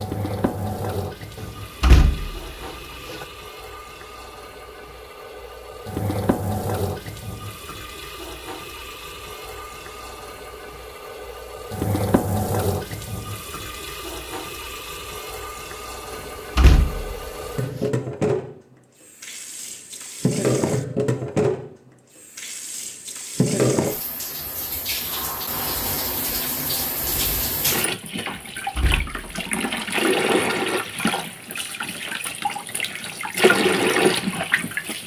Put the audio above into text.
(no speech)